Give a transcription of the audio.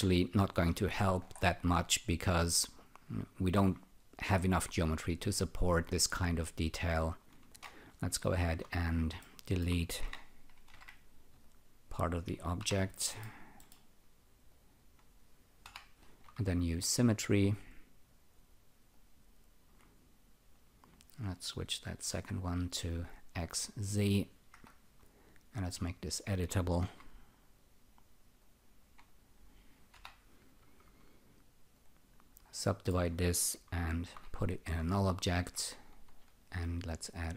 actually not going to help that much because we don't have enough geometry to support this kind of detail. Let's go ahead and delete part of the object and then use symmetry. Let's switch that second one to XZ and let's make this editable. Subdivide this and put it in a null object, and let's add